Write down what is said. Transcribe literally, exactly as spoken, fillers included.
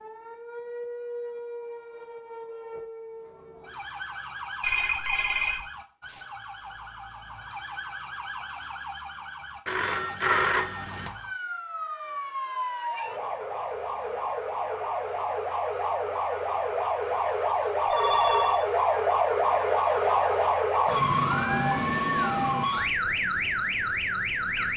(no speech)